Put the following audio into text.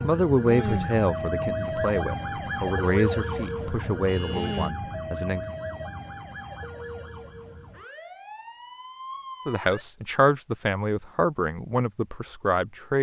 Mother would wave her tail for the kitten to play with, or would raise her feet and push away the little one as an to the house and charged the family with harboring one of the prescribed traits.